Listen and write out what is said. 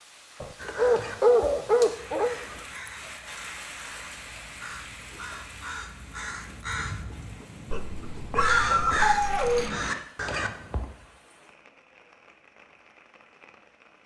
(no speech)